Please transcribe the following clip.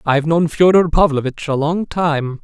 I've known Fyodor Pavlovich a long time.